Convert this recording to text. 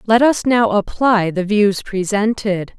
Let us now apply the views presented.